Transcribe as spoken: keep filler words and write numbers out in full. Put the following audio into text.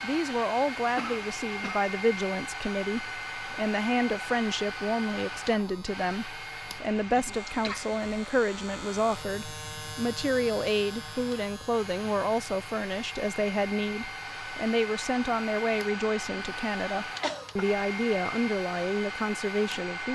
These were all gladly received by the Vigilance Committee, and the hand of friendship warmly extended to them, and the best of counsel and encouragement was offered. Material aid, food and clothing were also furnished as they had need, and they were sent on their way rejoicing to Canada. The idea underlying the conservation of food